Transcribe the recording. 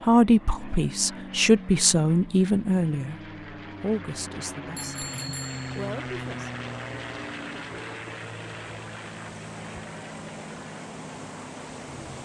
Hardy poppies should be sown even earlier. August is the best time. Well, Professor.